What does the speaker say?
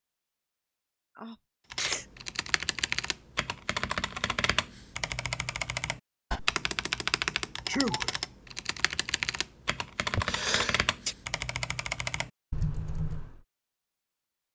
Oh. True.